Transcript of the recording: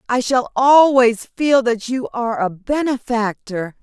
I shall always feel that you are a benefactor